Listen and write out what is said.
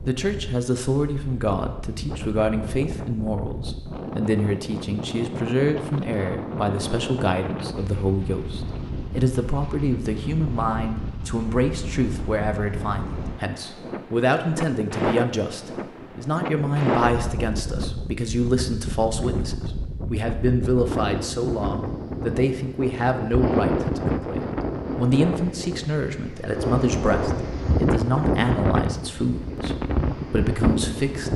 The Church has authority from God to teach regarding faith and morals, and in her teaching she is preserved from error by the special guidance of the Holy Ghost. It is the property of the human mind to embrace truth wherever it finds it. Hence, without intending to be unjust, is not your mind biased against us because you listen to false witnesses? We have been vilified so long that they think we have no right to complain. When the infant seeks nourishment at its mother's breast, it does not analyze its foods, but it becomes fixed